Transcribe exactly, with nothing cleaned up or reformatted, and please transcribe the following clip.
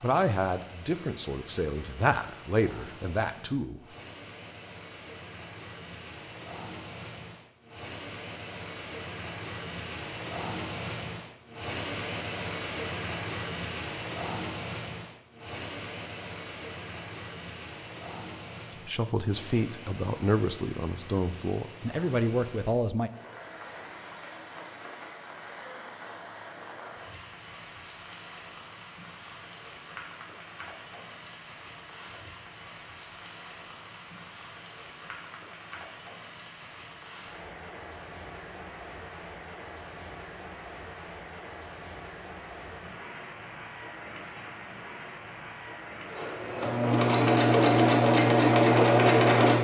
But I had a different sort of sailing to that later, and that too. Shuffled his feet about nervously on the stone floor. And everybody worked with all his might.